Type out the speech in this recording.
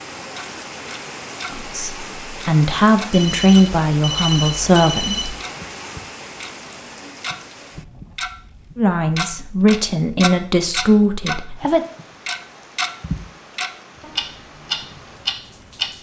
and have been trained by your humble servant. Lines written in a distorted